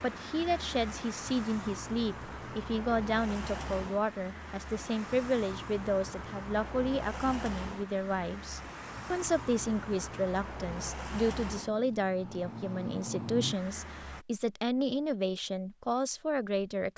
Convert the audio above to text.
But he that sheds his seed in his sleep, if he go down into cold water, has the same privilege with those that have lawfully accompanied with their wives. Consequence of this increased reluctance, due to the solidarity of human institutions, is that any innovation calls for a greater